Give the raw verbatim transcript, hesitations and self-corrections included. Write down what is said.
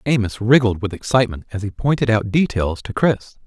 Amos wriggled with excitement as he pointed out details to Chris.